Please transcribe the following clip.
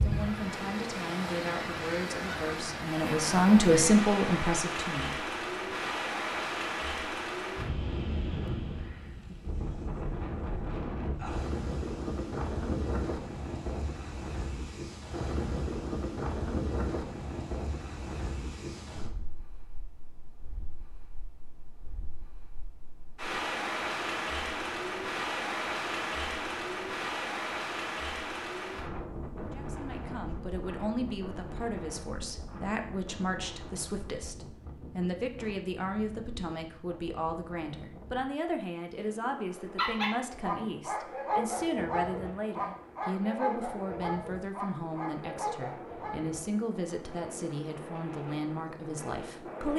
Someone from time to time gave out the words of a verse, and then it was sung to a simple, impressive tune. But it would only be with a part of his force, that which marched the swiftest, and the victory of the Army of the Potomac would be all the grander. But on the other hand, it is obvious that the thing must come east, and sooner rather than later. He had never before been further from home than Exeter, and his single visit to that city had formed the landmark of his life.